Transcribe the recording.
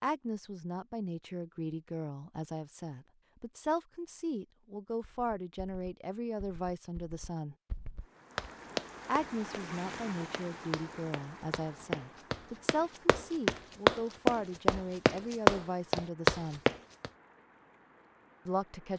Agnes was not by nature a greedy girl, as I have said, but self-conceit will go far to generate every other vice under the sun. Agnes was not by nature a greedy girl, as I have said, but self-conceit will go far to generate every other vice under the sun. Luck to catch